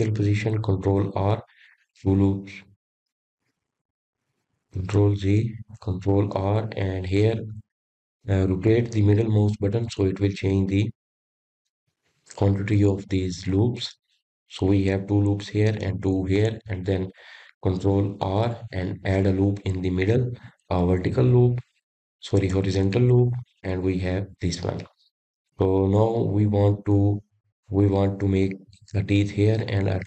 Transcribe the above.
position control R loops. Control Z, Control R, and here rotate the middle mouse button so it will change the quantity of these loops. So we have 2 loops here and 2 here, and then Control R and add a loop in the middle, a horizontal loop, and we have this one. So now we want to make a teeth here and a